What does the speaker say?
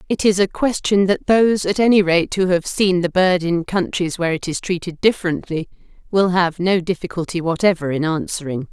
It is a question that those, at any rate, who have seen the bird in countries where it is treated differently will have no difficulty whatever in answering.